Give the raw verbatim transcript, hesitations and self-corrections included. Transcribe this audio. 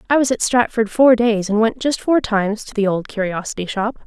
I was at Stratford four days and went just four times to the old curiosity shop.